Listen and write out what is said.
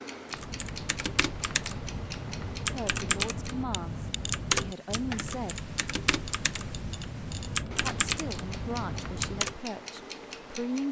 Heard the Lord's commands. He had only said, "Kept still on the branch where she had perched, preening